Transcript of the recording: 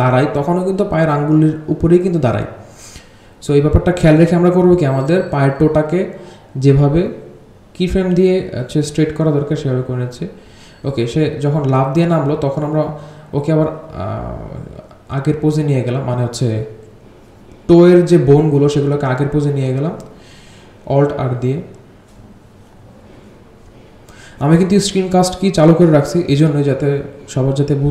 দাঁড়াই তখনও কিন্তু পায়ের আঙ্গুলের উপরেই কিন্তু দাঁড়াই। সো এই ব্যাপারটা খেয়াল রেখে আমরা করবো কি, আমাদের পায়ের টোটাকে যেভাবে কি ফ্রেম দিয়ে স্ট্রেট করা দরকার সেভাবে করে নিচ্ছে। ওকে, সে যখন লাফ দিয়ে নামলো তখন আমরা ওকে আবার আগের পোজে নিয়ে গেলাম, মানে হচ্ছে টোয়ের যে বোনগুলো সেগুলোকে আগের পোজে নিয়ে গেলাম অল্ট আর দিয়ে। আমি কিন্তু স্ক্রিন কাস্ট কি চালু করে রাখছি এই জন্য যাতে সবার যাতে